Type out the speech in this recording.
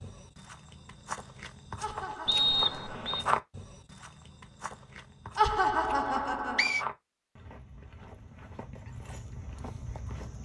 (no speech)